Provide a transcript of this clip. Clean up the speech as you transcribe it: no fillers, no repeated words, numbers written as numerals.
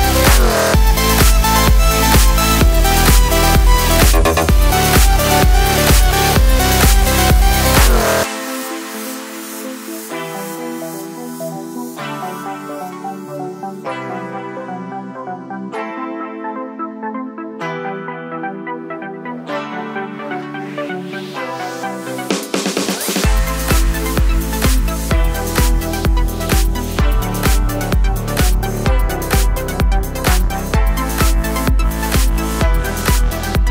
(no speech)